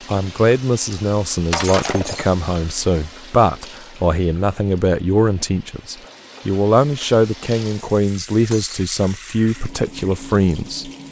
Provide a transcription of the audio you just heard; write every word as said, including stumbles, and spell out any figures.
I'm glad Missus Nelson is likely to come home soon, but I hear nothing about your intentions. You will only show the King and Queen's letters to some few particular friends.